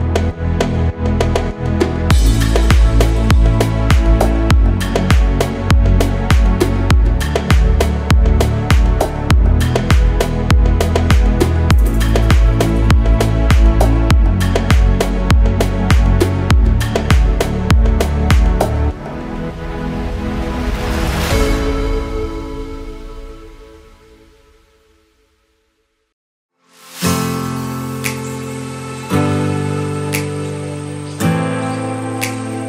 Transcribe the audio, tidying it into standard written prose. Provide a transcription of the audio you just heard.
(no speech)